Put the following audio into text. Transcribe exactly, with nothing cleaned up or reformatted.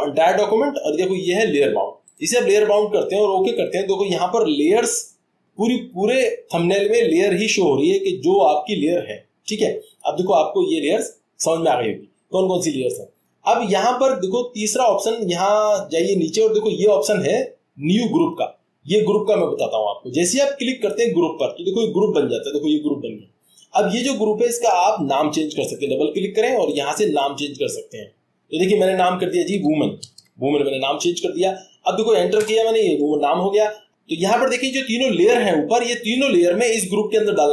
Entire document. और देखो ये है लेयर बाउंड, इसे आप लेयर बाउंड करते हैं और ओके करते हैं। देखो यहाँ पर लेयर्स पूरी पूरे थंबनेल में लेयर ही शो हो रही है कि जो आपकी लेयर है, ठीक है। अब देखो आपको ये लेयर्स समझ में आ गई होगी कौन कौन सी लेयर्स है। अब यहाँ पर देखो तीसरा ऑप्शन, यहाँ जाइए नीचे और देखो ये ऑप्शन है न्यू ग्रुप का। ये ग्रुप का मैं बताता हूँ आपको। जैसे आप क्लिक करते हैं ग्रुप पर तो देखो ये ग्रुप बन जाता है। देखो ये ग्रुप बन गया। अब ये जो ग्रुप है इसका आप नाम चेंज कर सकते हैं, डबल क्लिक करें और यहाँ से नाम चेंज कर सकते हैं। तो देखिए मैंने नाम कर दिया जी वुमन, वुमन मैंने नाम चेंज कर दिया। अब देखो एंटर किया मैंने, ये वो नाम हो गया। तो यहाँ पर देखिए जो तीनों लेयर है ऊपर, ये तीनों लेयर में इस ग्रुप के अंदर डालना